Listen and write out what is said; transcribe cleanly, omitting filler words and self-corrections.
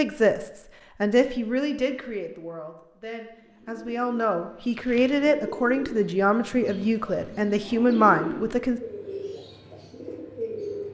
exists. And if he really did create the world, then, as we all know, he created it according to the geometry of Euclid and the human mind with a